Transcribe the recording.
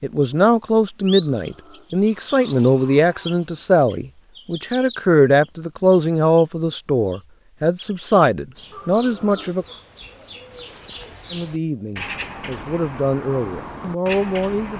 It was now close to midnight, and the excitement over the accident to Sally, which had occurred after the closing hour for the store, had subsided, not as much of a time of the evening as would have done earlier. Tomorrow morning,